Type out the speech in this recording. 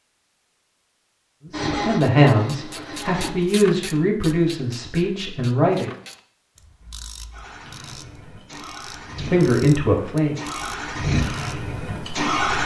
And the hands have to be used to reproduce in speech and writing. Finger into a flame.